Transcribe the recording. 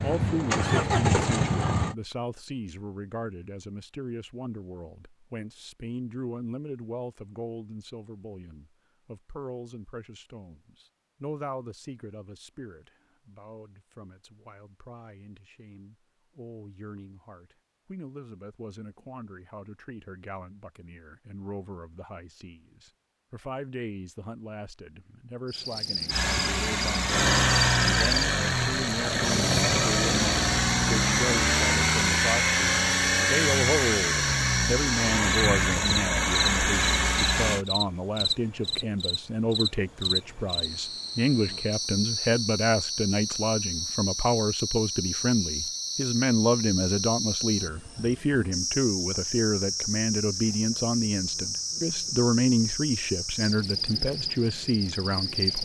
All through the 16th century, the South Seas were regarded as a mysterious wonderworld, whence Spain drew unlimited wealth of gold and silver bullion, of pearls and precious stones. Know thou the secret of a spirit, bowed from its wild pride into shame, O yearning heart. Queen Elizabeth was in a quandary how to treat her gallant buccaneer and rover of the high seas. For 5 days the hunt lasted, never slackening. Every man aboard went mad with impatience to crowd on the last inch of canvas and overtake the rich prize. The English captains had but asked a night's lodging from a power supposed to be friendly. His men loved him as a dauntless leader. They feared him, too, with a fear that commanded obedience on the instant. The remaining 3 ships entered the tempestuous seas around Cape